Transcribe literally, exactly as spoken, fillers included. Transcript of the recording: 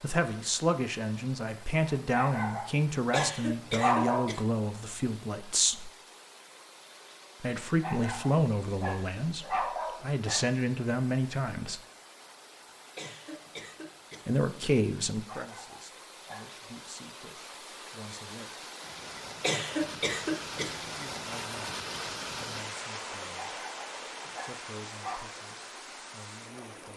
With heavy, sluggish engines, I panted down and came to rest in the dull yellow glow of the field lights. I had frequently flown over the lowlands. I had descended into them many times. And there were caves and crevices in which deep-sea fish once had lived. Except those in the